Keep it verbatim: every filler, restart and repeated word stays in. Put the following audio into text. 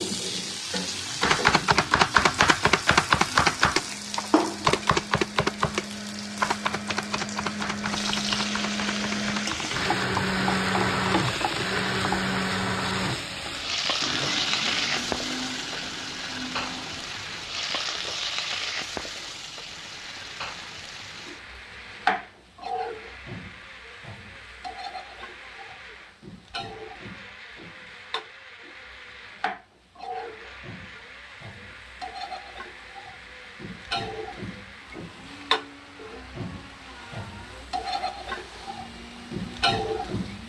(no speech)